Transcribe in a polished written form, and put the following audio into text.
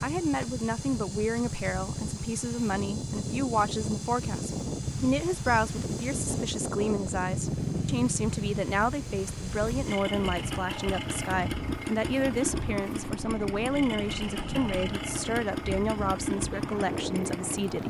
I had met with nothing but wearing apparel and some pieces of money and a few watches in the forecastle. He knit his brows with a fierce, suspicious gleam in his eyes. The change seemed to be that now they faced the brilliant northern lights flashing up the sky, and that either this appearance or some of the wailing narrations of Kinraid had stirred up Daniel Robson's recollections of a sea ditty.